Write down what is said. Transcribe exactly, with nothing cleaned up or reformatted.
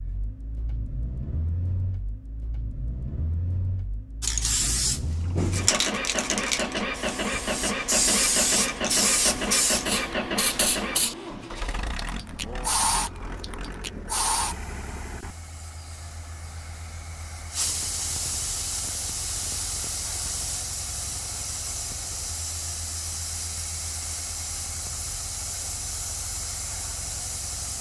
(no speech)